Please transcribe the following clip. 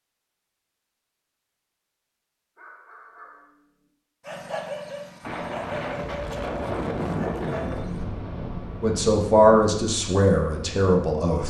Went so far as to swear a terrible oath.